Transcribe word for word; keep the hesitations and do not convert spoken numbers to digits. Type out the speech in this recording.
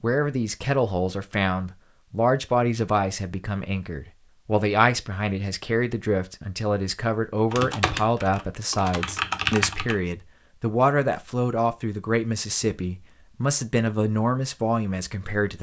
Wherever these kettle holes are found, large bodies of ice have become anchored, while the ice behind it has carried the drift until it is covered over and piled up at the sides. In this period, the water that flowed off through the great Mississippi must have been of enormous volume as compared to